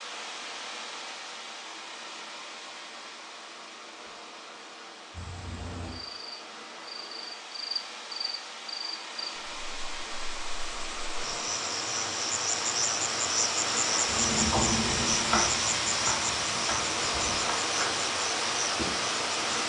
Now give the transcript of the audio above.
(no speech)